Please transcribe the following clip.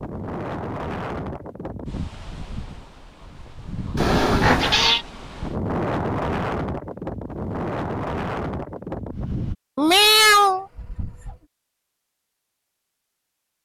Meow.